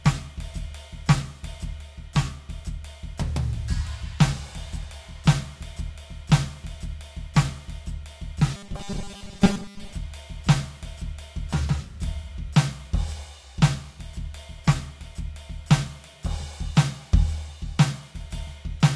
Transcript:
(no speech)